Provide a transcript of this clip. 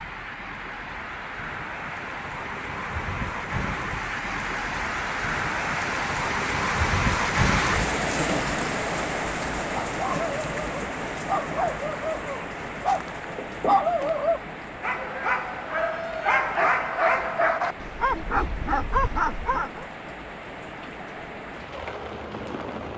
(no speech)